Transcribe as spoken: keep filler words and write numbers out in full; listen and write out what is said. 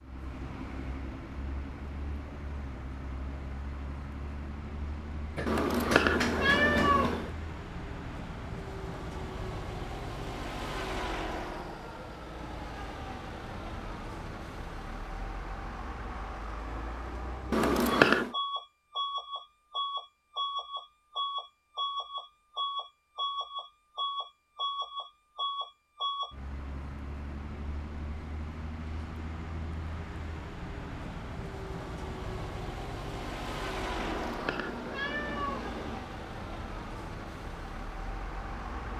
(no speech)